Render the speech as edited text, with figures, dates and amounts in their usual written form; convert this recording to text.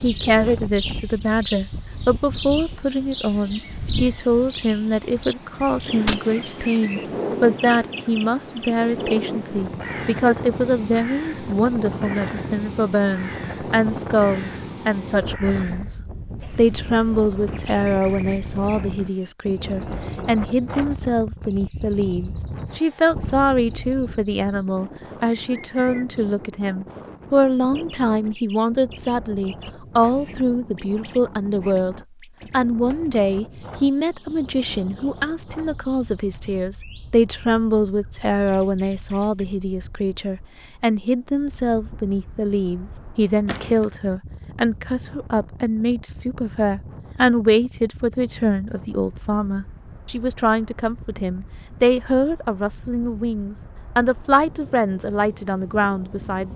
He carried this to the badger, but before putting it on he told him that it would cause him great pain, but that he must bear it patiently, because it was a very wonderful medicine for burns, and scalds, and such wounds. They trembled with terror when they saw the hideous creature, and hid themselves beneath the leaves. She felt sorry too for the animal as she turned to look at him. For a long time he wandered sadly all through the beautiful underworld, and one day he met a magician who asked him the cause of his tears. They trembled with terror when they saw the hideous creature, and hid themselves beneath the leaves. He then killed her, and cut her up and made soup of her, and waited for the return of the old farmer. She was trying to comfort him. They heard a rustling of wings, and a flight of wrens alighted on the ground beside